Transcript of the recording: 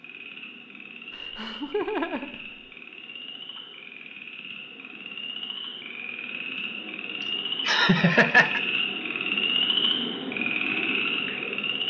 (no speech)